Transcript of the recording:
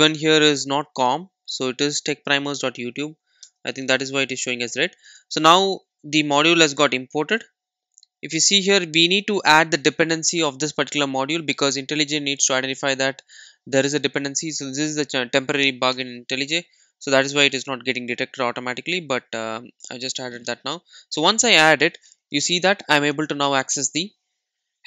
One here is not com, so it is techprimers.youtube. I think that is why it is showing as red. So now the module has got imported. If you see here, we need to add the dependency of this particular module because IntelliJ needs to identify that there is a dependency. So this is the temporary bug in IntelliJ. So that is why it is not getting detected automatically, but I just added that now. So once I add it, you see that I'm able to now access the